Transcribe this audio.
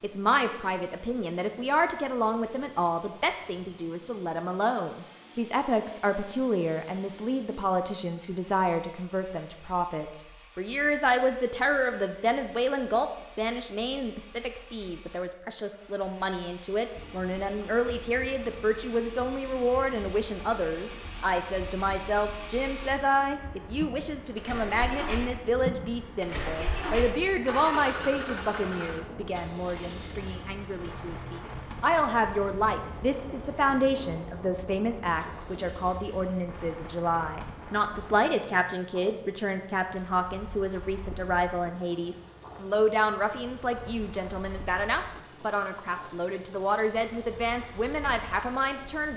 It's my private opinion that if we are to get along with them at all, the best thing to do is to let 'em alone. These epochs are peculiar and mislead the politicians who desire to convert them to profit. For years I was the terror of the Venezuelan Gulf, the Spanish Main, and the Pacific Seas, but there was precious little money into it. Learning at an early period that virtue was its only reward and a wish in others, I says to myself, Jim, says I, if you wishes to become a magnate in this village, be sinful. By the beards of all my sainted buccaneers, began Morgan, springing angrily to his feet. I'll have your life. This is the foundation of those famous acts which are called the Ordinances of July. Not the slightest, Captain Kidd, returned Captain Hawkins, who was a recent arrival in Hades. Low-down ruffians like you, gentlemen, is bad enough, but on a craft loaded to the water's edge with advanced women, I've half a mind to turn